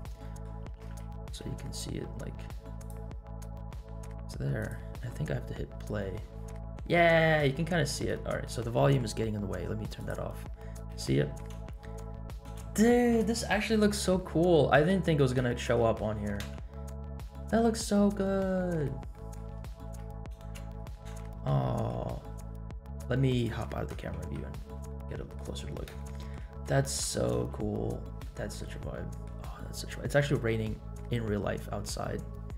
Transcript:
so you can see it like it's there. I think I have to hit play. Yeah, you can kind of see it. All right, so the volume is getting in the way. Let me turn that off. See it? Dude, this actually looks so cool. I didn't think it was gonna show up on here. That looks so good. Oh, let me hop out of the camera view and get a closer look. That's so cool. That's such a vibe. Oh, that's such a vibe. It's actually raining in real life outside.